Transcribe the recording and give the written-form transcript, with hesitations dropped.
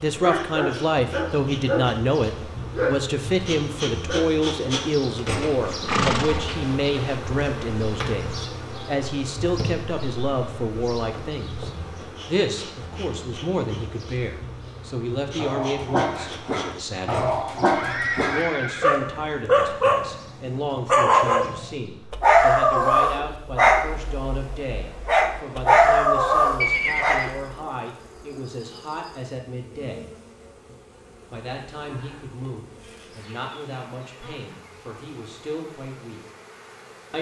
This rough kind of life, though he did not know it, was to fit him for the toils and ills of war, of which he may have dreamt in those days, as he still kept up his love for warlike things. This, of course, was more than he could bear, so he left the army at once, sadly. Lawrence soon tired of this place, and longed for a change of scene, but had to ride out by the first dawn of day, for by the time the sun was half an hour high, it was as hot as at midday. By that time he could move, and not without much pain, for he was still quite weak.